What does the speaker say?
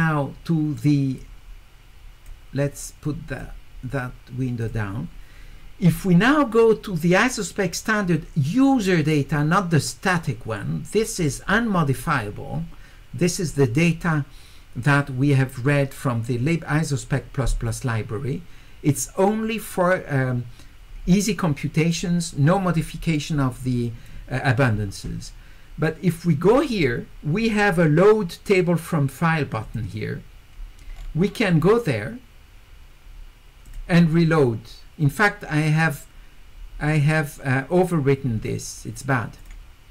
Now to the, let's put that window down. If we now go to the ISOSPEC standard user data, not the static one, this is unmodifiable. This is the data that we have read from the libisospec++ library. It's only for easy computations, no modification of the abundances. But if we go here, we have a load table from file button here. We can go there and reload. In fact, I have overwritten this. It's bad.